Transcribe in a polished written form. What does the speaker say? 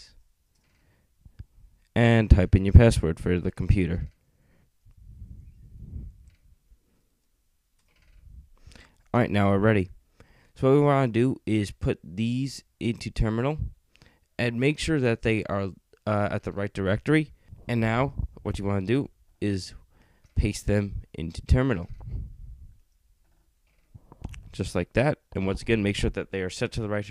and type in your password for the computer. Alright, now we're ready. So what we want to do is put these into terminal and make sure that they are at the right directory. And now what you want to do is paste them into terminal. Just like that. And once again, make sure that they are set to the right